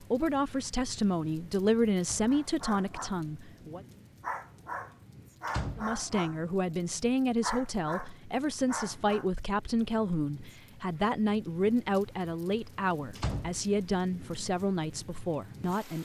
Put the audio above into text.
Oberdoffer's testimony, delivered in a semi-Teutonic tongue, the Mustanger, who had been staying at his hotel ever since his fight with Captain Calhoun, had that night ridden out at a late hour, as he had done for several nights before. Not an